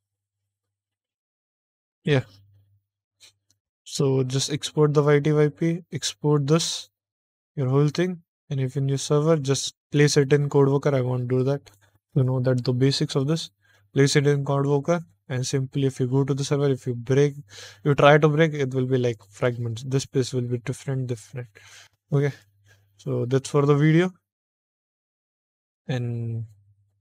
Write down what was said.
Yeah. So just export the YTYP, export this, your whole thing, and if in your server, just place it in CodeWalker. I won't do that. You know that the basics of this. Place it in CodeWalker, and simply if you go to the server, if you try to break, it will be like fragments. This space will be different. Okay. So that's for the video. And